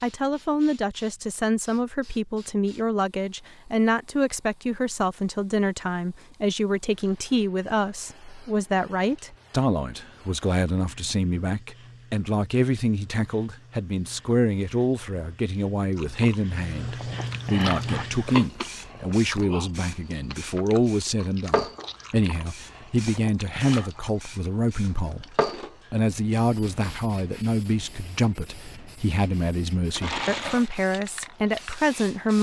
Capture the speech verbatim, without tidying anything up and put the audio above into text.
I telephoned the Duchess to send some of her people to meet your luggage and not to expect you herself until dinner time, as you were taking tea with us. Was that right? Starlight was glad enough to see me back, and like everything he tackled, had been squaring it all for our getting away with head in hand. We might get took in and wish we was back again before all was said and done. Anyhow, he began to hammer the colt with a roping pole, and as the yard was that high that no beast could jump it, he had him at his mercy. From Paris, and at present her